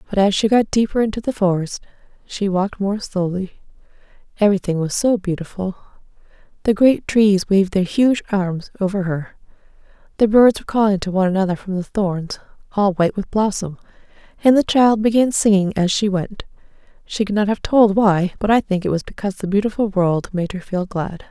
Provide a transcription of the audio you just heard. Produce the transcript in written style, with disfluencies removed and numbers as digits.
But as she got deeper into the forest, she walked more slowly. Everything was so beautiful. The great trees waved their huge arms over her. The birds were calling to one another from the thorns, all white with blossom, and the child began singing as she went. She could not have told why, but I think it was because the beautiful world made her feel glad.